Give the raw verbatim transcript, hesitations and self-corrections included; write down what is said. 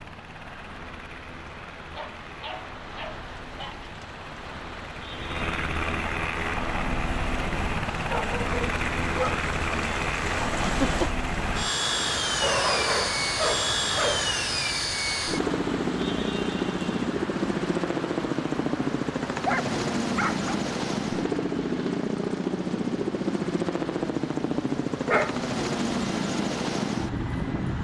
(no speech)